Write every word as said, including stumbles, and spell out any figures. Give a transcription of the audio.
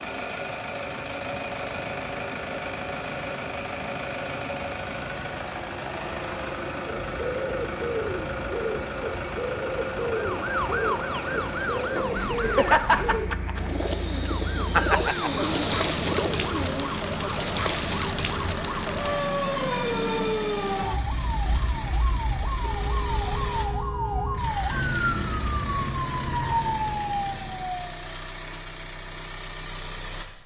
(no speech)